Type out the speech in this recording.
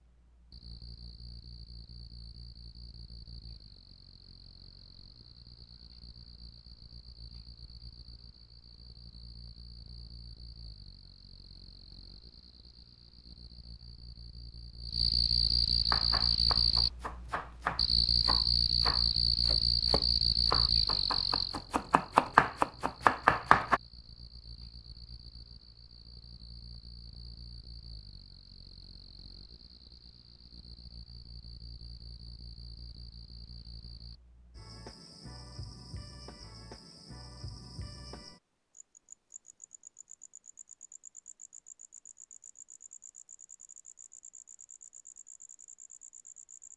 (no speech)